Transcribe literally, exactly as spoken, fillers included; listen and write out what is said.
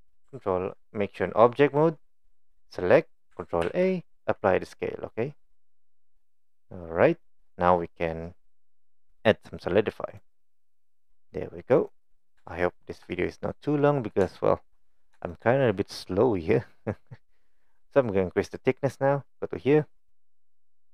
control, make sure in object mode, select, control A, apply the scale, okay? All right, now we can add some solidify. There we go. I hope this video is not too long because, well, I'm kind of a bit slow here. So I'm going to increase the thickness now. Go to here,